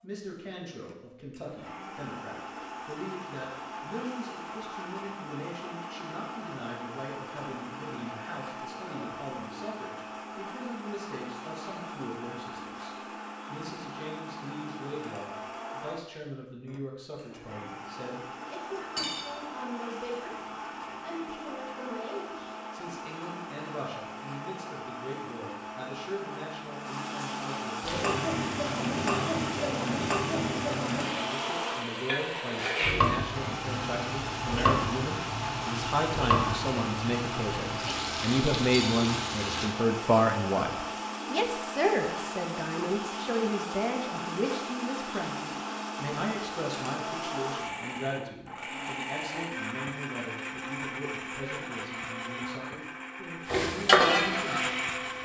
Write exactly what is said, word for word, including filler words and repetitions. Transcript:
Mister Cantrell of Kentucky, Democrat, believed that Muslims of Christian women in the nation should not be denied the right of having admitted into the House to study equality suffrage because of the mistakes of some few of their sisters. Missus James Lees Laidlaw, vice chairman of the New York Suffrage Party, said, "If the Christians are no bigger, and bigger at her age." Since England and Russia, in the midst of the Great War, have assured the national enfranchisement in the world by assuring national enfranchisement of American women, it is high time for someone to make a protest, and you have made one that has been heard far and wide. "Yes, sir," said Diamond, showing his badge of which he was proud. May I express my appreciation and gratitude for the excellent and memorable letter that you have written to President Wilson on women's suffrage? We would like you to know